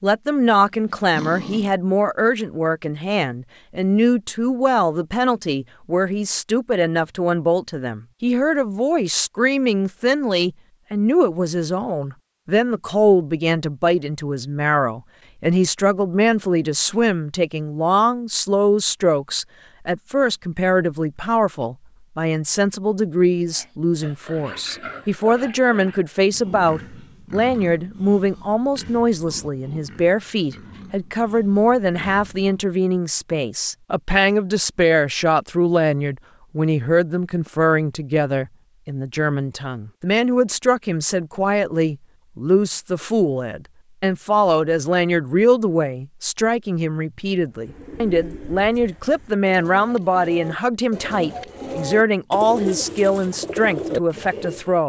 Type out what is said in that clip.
Let them knock and clamor, he had more urgent work in hand, and knew too well the penalty were he stupid enough to unbolt to them. He heard a voice screaming thinly, and knew it was his own. Then the cold began to bite into his marrow, and he struggled manfully to swim, taking long, slow strokes, at first comparatively powerful, by insensible degrees losing force. Before the German could face about, Lanyard, moving almost noiselessly in his bare feet, had covered more than half the intervening space. A pang of despair shot through Lanyard when he heard them conferring together in the German tongue. The man who had struck him said quietly, "Loose the fool, Ed," and followed as Lanyard reeled away, striking him repeatedly. Lanyard clipped the man round the body and hugged him tight, exerting all his skill and strength to effect a throw.